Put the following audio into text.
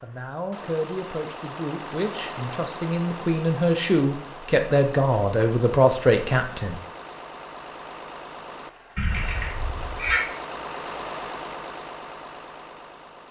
And now Curdie approached the group which, entrusting in the Queen and her shoe, kept their guard over the prostrate captain.